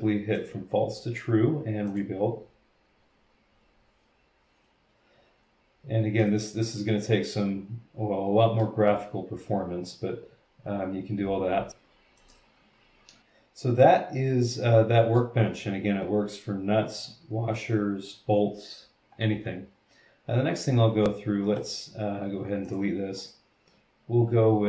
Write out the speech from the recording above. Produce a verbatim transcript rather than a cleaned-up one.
bleed hit from false to true and rebuild. And again, this, this is going to take some, well, a lot more graphical performance, but um, you can do all that. So that is uh, that workbench, and again, it works for nuts, washers, bolts, anything. Uh, the next thing I'll go through, let's uh, go ahead and delete this. We'll go with